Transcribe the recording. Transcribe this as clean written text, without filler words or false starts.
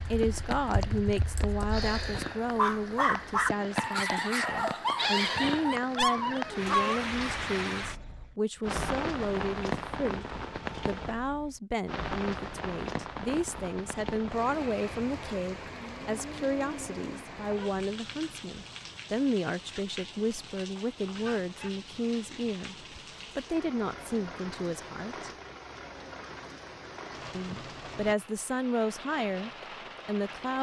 It is God who makes the wild apples grow in the wood to satisfy the hunger, and He now led her to one of these trees, which was so loaded with fruit, the boughs bent beneath its weight. These things had been brought away from the cave as curiosities by one of the huntsmen. Then the archbishop whispered wicked words in the king's ear, but they did not sink into his heart. But as the sun rose higher, and the clouds